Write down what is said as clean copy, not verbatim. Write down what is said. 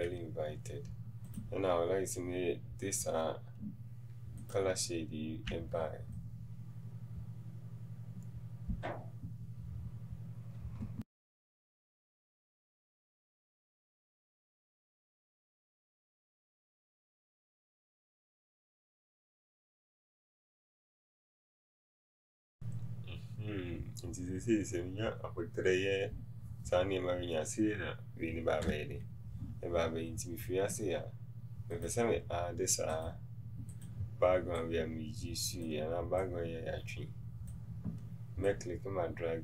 invited, and I would like to make this color shade empire. This is a portrait. Sunny Marina Sierra, Winnie Barbadi, and Barbadi into Fiasia. With the summit, this background via me, and a background tree. Make like my drag.